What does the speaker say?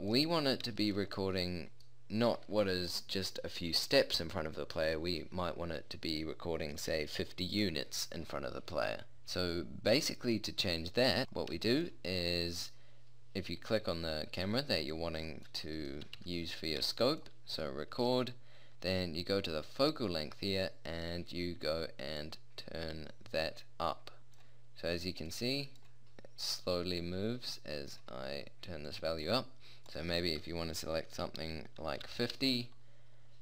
we want it to be recording not what is just a few steps in front of the player. We might want it to be recording, say, 50 units in front of the player. So basically, to change that, what we do is, if you click on the camera that you're wanting to use for your scope, so record, then you go to the focal length here and you go and turn that up. So as you can see, it slowly moves as I turn this value up. So maybe if you want to select something like 50,